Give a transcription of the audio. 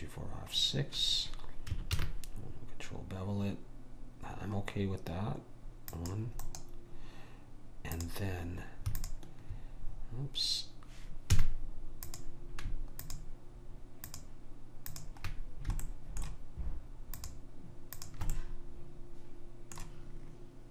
2/4/6. Control bevel it. I'm okay with that. 1. And then, oops.